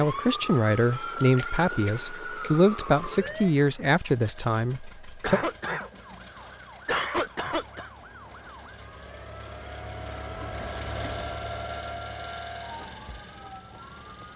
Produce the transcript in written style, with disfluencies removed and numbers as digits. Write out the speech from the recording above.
Now a Christian writer named Papias, who lived about 60 years after this time,